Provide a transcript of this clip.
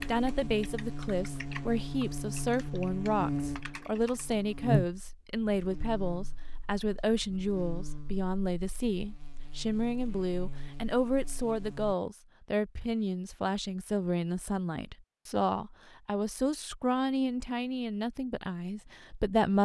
Down at the base of the cliffs were heaps of surf-worn rocks, or little sandy coves inlaid with pebbles, as with ocean jewels. Beyond lay the sea, shimmering in blue, and over it soared the gulls, their pinions flashing silvery in the sunlight. I was so scrawny and tiny and nothing but eyes, but that